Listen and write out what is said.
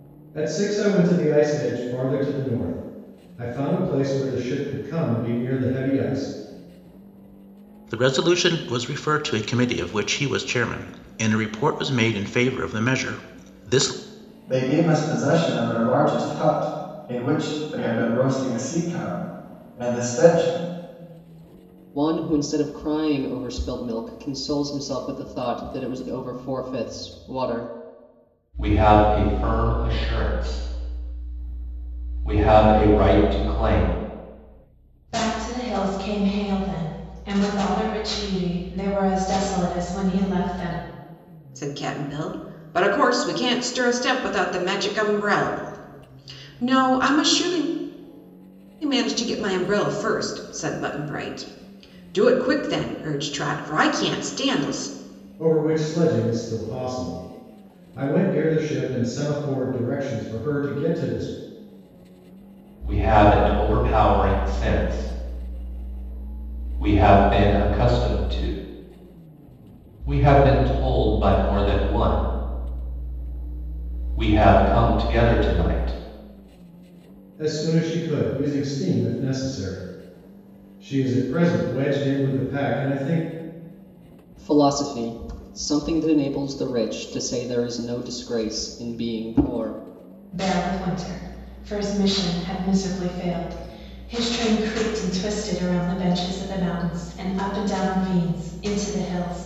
At 6 I went to the ice edge farther to the north. I found a place where the ship could come and be near the heavy ice. The resolution was referred to a committee of which he was chairman, and a report was made in favor of the measure. They gave us possession of their largest hut, in which they had been roasting a sea cow, and the stench. One who, instead of crying over spilt milk, consoles himself with the thought that it was over 4/5 water. We have a firm assurance. We have a right to claim. Back to the hills came Hailden, and with all their rich beauty, they were as desolate as when he left them, said Captain Bill. But of course we can't stir a step without the magic umbrella. No, I must surely manage to get my umbrella first, said Button-Bright. Do it quick then, urged Trot, for I can't stand this. Over which sledging is still possible. I went near the ship and sent forward directions for her to get to this. We have an overpowering sense. We have been accustomed to. We have been told by more than one. We have come together tonight. As soon as she could, using steam if necessary. She is at present wedged in with the pack, and I think... Philosophy. Something that enables the rich to say there is no disgrace in being poor. Bear with Winter, for his mission had miserably failed. His train creaked and twisted around the benches of the mountains and up and down ravines into the hills.